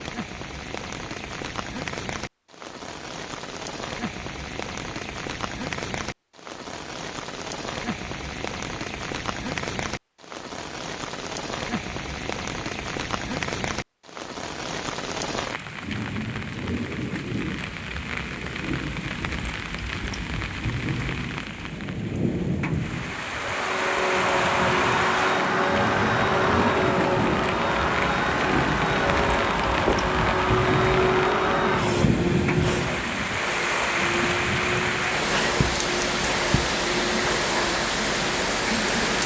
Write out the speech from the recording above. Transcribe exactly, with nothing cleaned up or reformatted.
(no speech)